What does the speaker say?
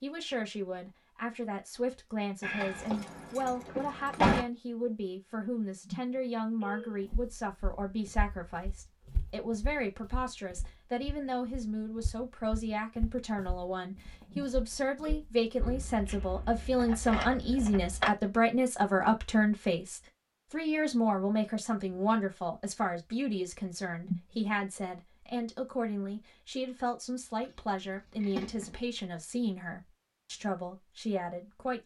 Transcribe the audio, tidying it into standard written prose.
He was sure she would, after that swift glance of his, and, well, what a happy man he would be for whom this tender young Marguerite would suffer or be sacrificed. It was very preposterous that even though his mood was so prosaic and paternal a one, he was absurdly, vacantly sensible of feeling some uneasiness at the brightness of her upturned face. 3 years more will make her something wonderful as far as beauty is concerned, he had said, and accordingly she had felt some slight pleasure in the anticipation of seeing her. Trouble, she added, quite